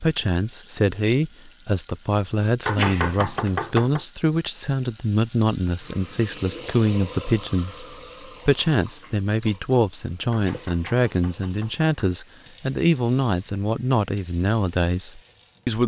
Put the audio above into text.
"Perchance," said he, as the five lads lay in the rustling stillness through which sounded the monotonous and ceaseless cooing of the pigeons, "perchance there may be dwarfs and giants and dragons and enchanters and evil knights and what not even nowadays."